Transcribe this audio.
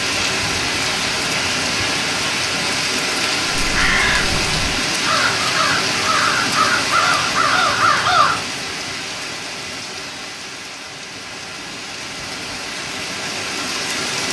(no speech)